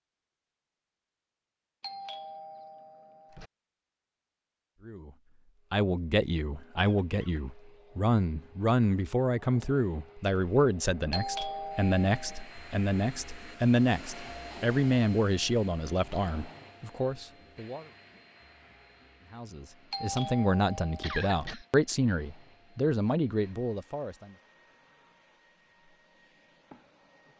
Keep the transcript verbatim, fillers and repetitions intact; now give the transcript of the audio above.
I will get you, I will get you. Run, run before I come through. Thy reward, said the next, and the next, and the next, and the next. Every man wore his shield on his left arm. Of course, the water in houses is something we're not done to keep it out. Great scenery. There's a mighty great bull of the forest. I'm